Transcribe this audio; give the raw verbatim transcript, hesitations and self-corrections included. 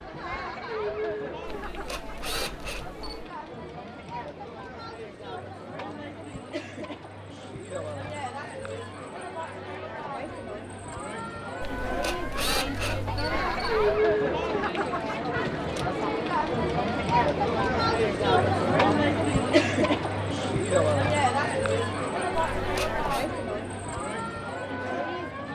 (no speech)